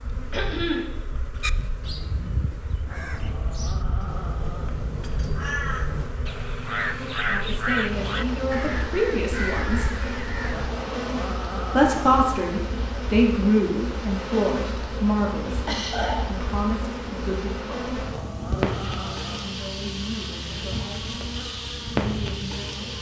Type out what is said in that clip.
Staying as either of the previous ones. Thus fostered, they grew and flourished marvelously and promised goodly growth.